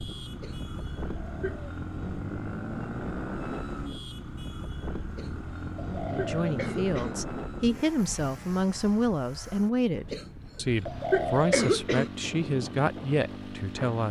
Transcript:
Joining Fields, he hid himself among some willows and waited. For I suspect she has got yet to tell us